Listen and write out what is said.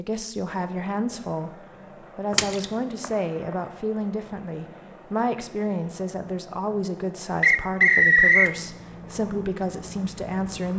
I guess you'll have your hands full. But as I was going to say about feeling differently, my experience is that there's always a good-sized party for the perverse, simply because it seems to answer